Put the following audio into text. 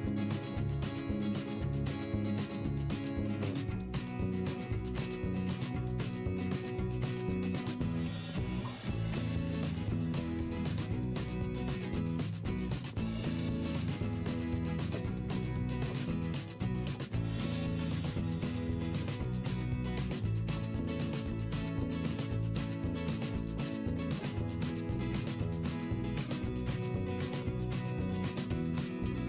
(no speech)